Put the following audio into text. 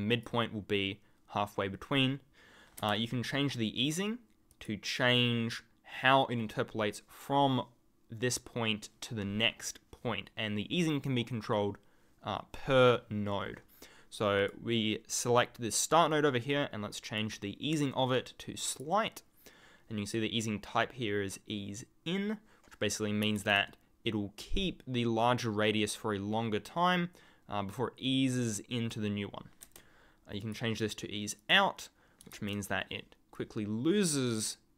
midpoint will be halfway between. You can change the easing to change how it interpolates from this point to the next point, and the easing can be controlled per node. So we select this start node over here, and let's change the easing of it to slight. And you see the easing type here is ease in, which basically means that it will keep the larger radius for a longer time before it eases into the new one. You can change this to ease out, which means that it quickly loses